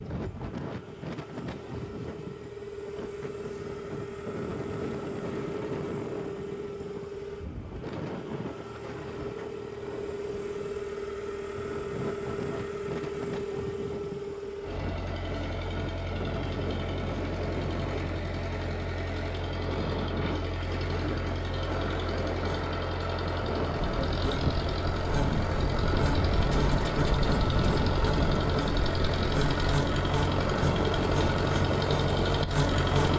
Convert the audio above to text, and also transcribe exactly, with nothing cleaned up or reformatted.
(no speech)